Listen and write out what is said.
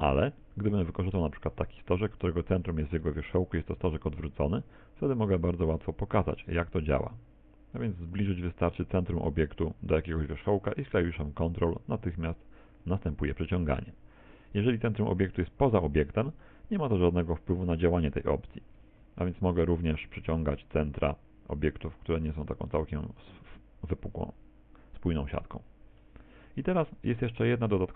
Ale gdybym wykorzystał na przykład taki stożek, którego centrum jest w jego wierzchołku, jest to stożek odwrócony, wtedy mogę bardzo łatwo pokazać, jak to działa. A więc zbliżyć wystarczy centrum obiektu do jakiegoś wierzchołka i z klawiszem Ctrl natychmiast następuje przeciąganie. Jeżeli centrum obiektu jest poza obiektem, nie ma to żadnego wpływu na działanie tej opcji. A więc mogę również przyciągać centra obiektów, które nie są taką całkiem wypukłą, spójną siatką. I teraz jest jeszcze jedna dodatkowa